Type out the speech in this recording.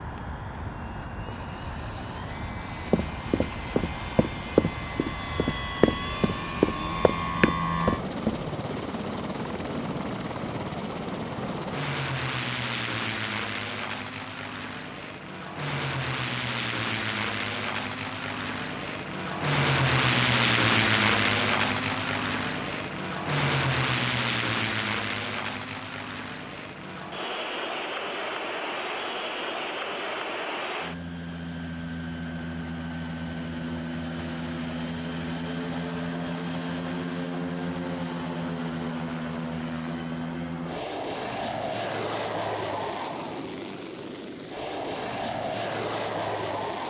(no speech)